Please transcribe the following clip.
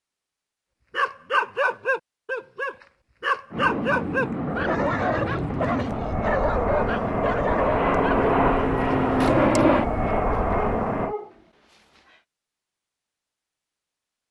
(no speech)